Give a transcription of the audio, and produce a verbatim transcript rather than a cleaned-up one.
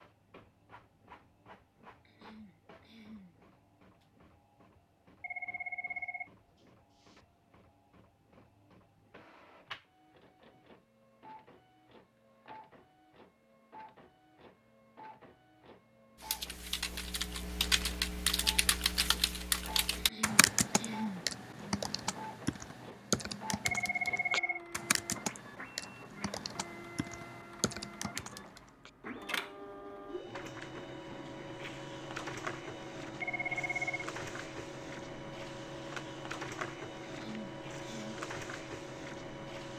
(no speech)